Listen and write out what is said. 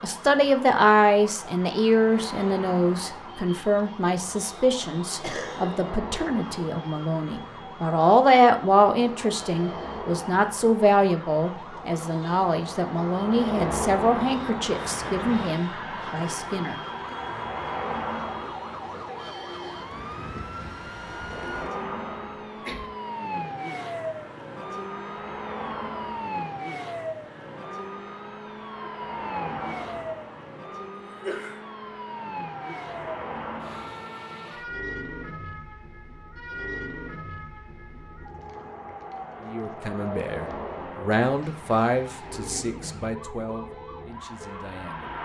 A study of the eyes and the ears and the nose confirmed my suspicions of the paternity of Maloney. But all that, while interesting, was not so valuable as the knowledge that Maloney had several handkerchiefs given him by Skinner. Camembert, round 5 to 6 by 12 inches in diameter.